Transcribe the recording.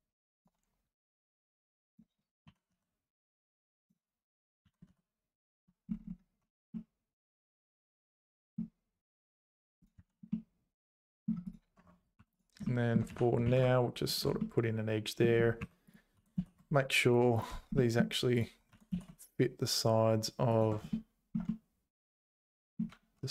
And then for now, we'll just sort of put in an edge there. Make sure these actually fit the sides of